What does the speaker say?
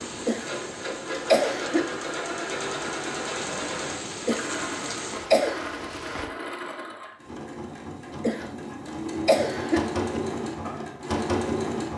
(no speech)